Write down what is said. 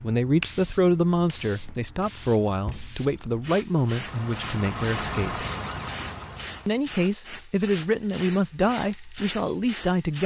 When they reached the throat of the monster, they stopped for a while to wait for the right moment in which to make their escape. In any case, if it is written that we must die, we shall at least die together.